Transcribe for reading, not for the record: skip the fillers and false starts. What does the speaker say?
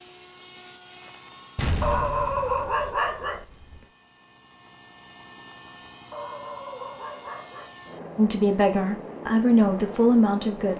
And to be a beggar, ever know the full amount of good